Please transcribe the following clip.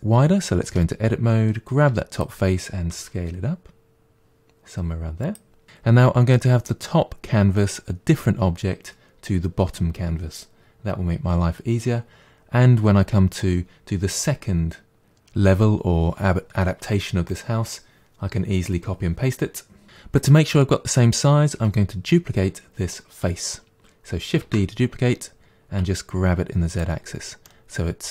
wider. So let's go into edit mode, grab that top face and scale it up somewhere around there. And now I'm going to have the top canvas a different object to the bottom canvas. That will make my life easier. And when I come to do the second level or adaptation of this house, I can easily copy and paste it. But to make sure I've got the same size, I'm going to duplicate this face. So Shift D to duplicate and just grab it in the Z axis. So it's